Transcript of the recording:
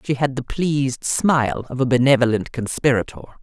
She had the pleased smile of a benevolent conspirator.